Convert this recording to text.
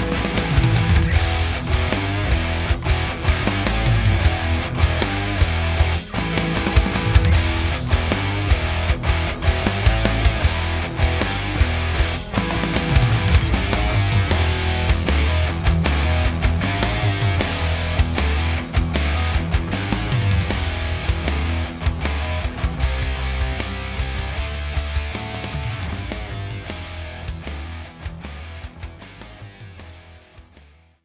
(no speech)